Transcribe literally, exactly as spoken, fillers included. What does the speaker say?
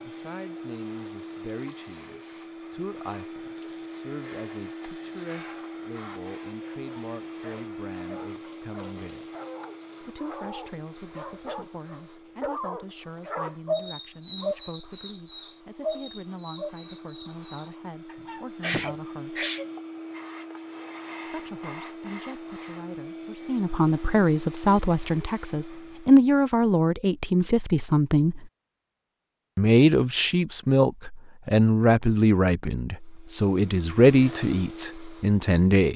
Besides naming this berry cheese, Tour Eiffel serves as a picturesque label and trademark for a brand of camembert. The two fresh trails would be sufficient for him, and he felt as sure of finding the direction in which both would lead as if he had ridden alongside the horseman without a head, or him without a heart. Such a horse, and just such a rider, were seen upon the prairies of southwestern Texas in the year of our Lord eighteen fifty something. Made of sheep's milk and rapidly ripened, so it is ready to eat in ten days.